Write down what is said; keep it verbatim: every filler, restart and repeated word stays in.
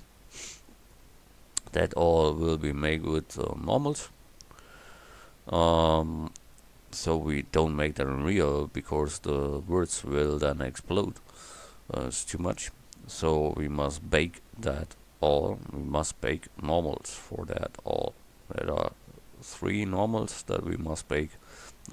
That all will be made with uh, normals. Um, so we don't make that in real because the words will then explode. Uh, it's too much. So we must bake that all. We must bake normals for that all. There are three normals that we must bake.